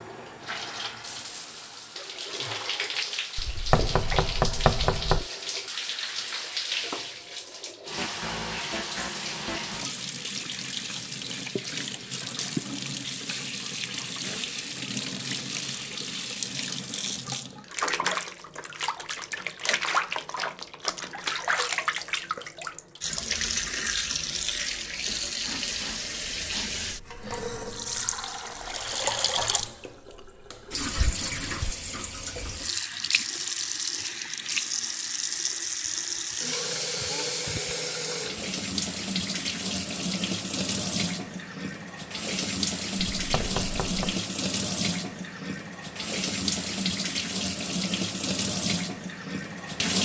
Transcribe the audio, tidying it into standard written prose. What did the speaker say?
(no speech)